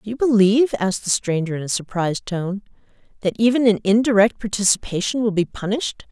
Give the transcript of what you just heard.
"You believe," asked the stranger in a surprised tone, "that even an indirect participation will be punished?"